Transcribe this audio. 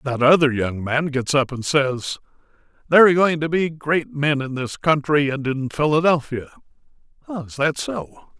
That other young man gets up and says, "There are going to be great men in this country and in Philadelphia." "Oh, is that so?"